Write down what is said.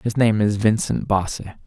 His name is Vincent Bosse.